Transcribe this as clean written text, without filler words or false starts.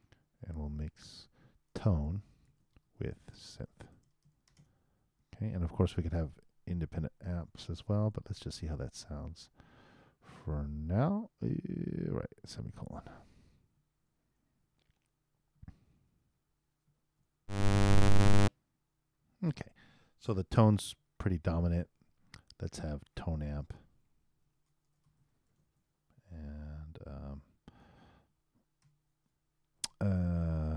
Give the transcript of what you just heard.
And we'll mix tone with synth. Okay, and of course we could have independent amps as well, but let's just see how that sounds for now. Right, semicolon. Okay, so the tone's pretty dominant. Let's have tone amp. And